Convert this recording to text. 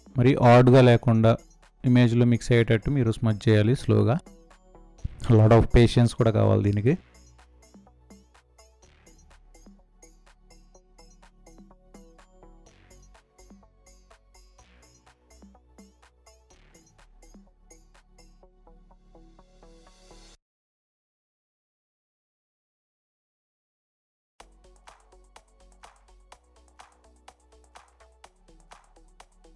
మరి ఆడ్గా లేకుండా ఇమేజ్లో మిక్స్ అయ్యేటట్టు మీరు స్మచ్ చేయాలి స్లోగా. లాట్ ఆఫ్ పేషెన్స్ కూడా కావాలి దీనికి.